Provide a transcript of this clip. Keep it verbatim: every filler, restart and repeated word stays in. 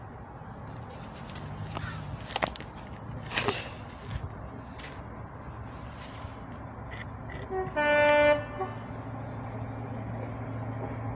(no speech)